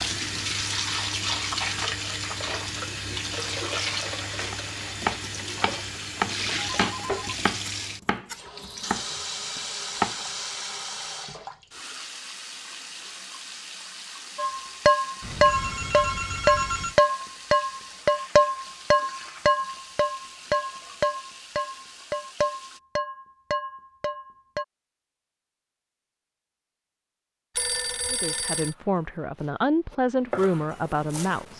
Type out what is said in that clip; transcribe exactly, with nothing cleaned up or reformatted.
Had informed her of an unpleasant rumor about a mouse